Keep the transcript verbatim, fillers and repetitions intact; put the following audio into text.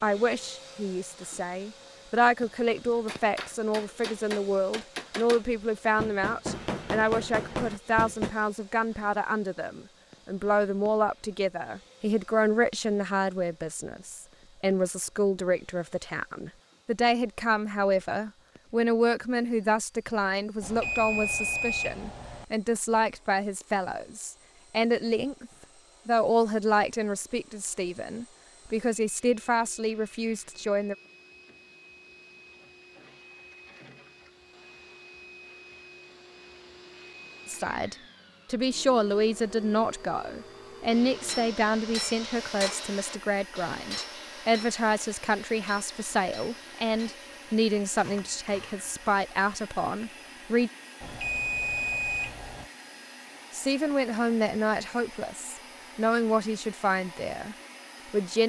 "I wish," he used to say, "that I could collect all the facts and all the figures in the world, and all the people who found them out, and I wish I could put a thousand pounds of gunpowder under them, and blow them all up together." He had grown rich in the hardware business, and was the school director of the town. The day had come, however, when a workman who thus declined was looked on with suspicion and disliked by his fellows, and at length, though all had liked and respected Stephen, because he steadfastly refused to join the side. To be sure, Louisa did not go, and next day Bounderby sent her clothes to Mister Gradgrind, advertised his country house for sale, and, needing something to take his spite out upon, read. Stephen went home that night hopeless, knowing what he should find there. With Jenny